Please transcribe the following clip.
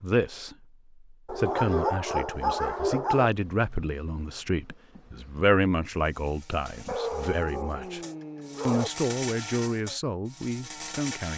"This," said Colonel Ashley to himself as he glided rapidly along the street, "is very much like old times, very much. In a store where jewelry is sold, we don't carry